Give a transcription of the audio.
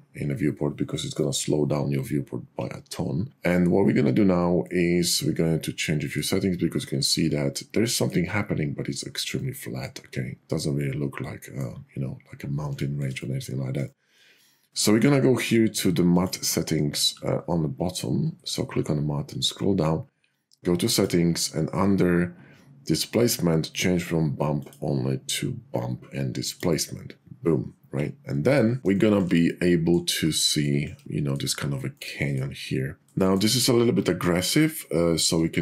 in a viewport because it's going to slow down your viewport by a ton. And what we're going to do now is we're going to change a few settings because you can see that there's something happening, but it's extremely flat, okay? It doesn't really look like, like a mountain range or anything like that. So we're going to go here to the matte settings on the bottom. So click on the matte and scroll down, go to settings, and under displacement, change from bump only to bump and displacement. Boom. Right? And then we're going to be able to see, this kind of a canyon here. Now, this is a little bit aggressive, so we can